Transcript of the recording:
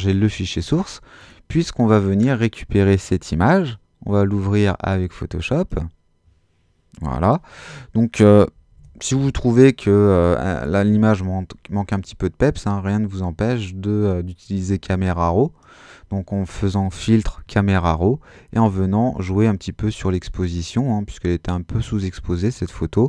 J'ai le fichier source, puisqu'on va venir récupérer cette image. On va l'ouvrir avec Photoshop. Voilà. Donc, si vous trouvez que l'image manque un petit peu de peps, hein, rien ne vous empêche d'utiliser Camera Raw. Donc en faisant filtre Camera Raw et en venant jouer un petit peu sur l'exposition, hein, puisqu'elle était un peu sous-exposée cette photo.